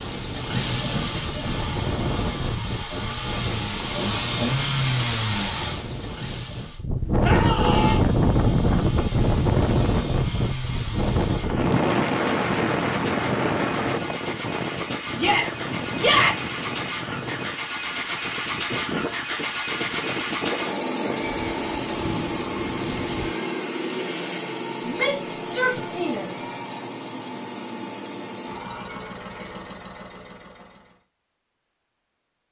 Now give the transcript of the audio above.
(no speech)